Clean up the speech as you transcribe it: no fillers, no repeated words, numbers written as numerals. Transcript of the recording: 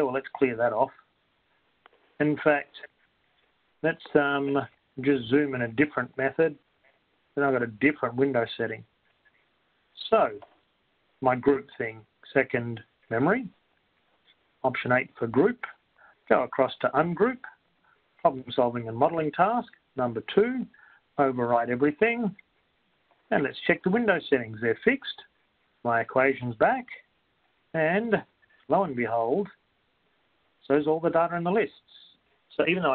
well, let's clear that off. In fact, let's just zoom in a different method. Then I've got a different window setting. So, my group thing, second memory, option 8 for group, go across to ungroup, problem solving and modelling task, number 2, override everything, and let's check the window settings. They're fixed, my equation's back, and lo and behold, so's all the data in the lists. So even though